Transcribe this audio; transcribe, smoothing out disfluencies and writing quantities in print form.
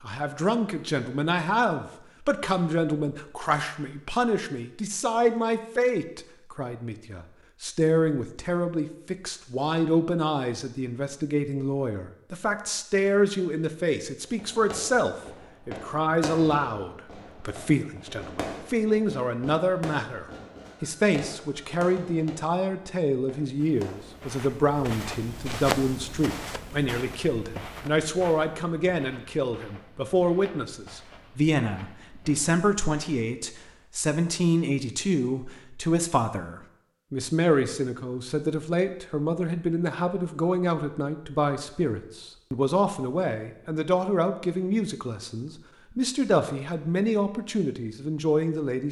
I have drunk it, gentlemen, I have. But come, gentlemen, crush me, punish me, decide my fate, cried Mitya, staring with terribly fixed, wide-open eyes at the investigating lawyer. The fact stares you in the face. It speaks for itself. It cries aloud. But feelings, gentlemen, feelings are another matter. His face, which carried the entire tale of his years, was of a brown tint of Dublin Street. I nearly killed him, and I swore I'd come again and kill him, before witnesses. Vienna, December 28, 1782, to his father. Miss Mary Sinico said that of late her mother had been in the habit of going out at night to buy spirits, and was often away, and the daughter out giving music lessons. Mr. Duffy had many opportunities of enjoying the lady's